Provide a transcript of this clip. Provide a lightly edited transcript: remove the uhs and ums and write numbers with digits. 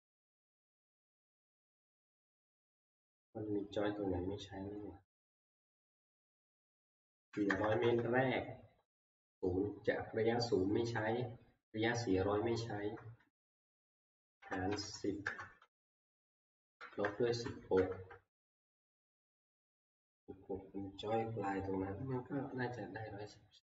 มันมีจอยตรงไหนไม่ใช้400 เมตรแรก0จากระยะ0ไม่ใช้ระยะ400ไม่ใช้หาร10ลบด้วย16เป็นจอยปลายตรงนั้นมันก็น่าจะได้114